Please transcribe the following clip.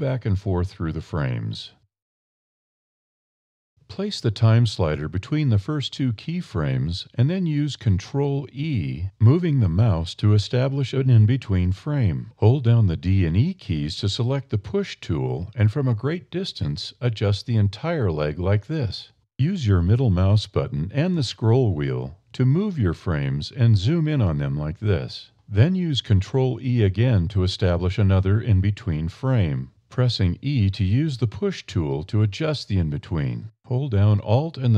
back and forth through the frames. Place the time slider between the first two keyframes and then use Ctrl-E, moving the mouse to establish an in-between frame. Hold down the D and E keys to select the push tool and from a great distance adjust the entire leg like this. Use your middle mouse button and the scroll wheel to move your frames and zoom in on them like this. Then use Ctrl-E again to establish another in-between frame. Pressing E to use the push tool to adjust the in-between. Hold down Alt and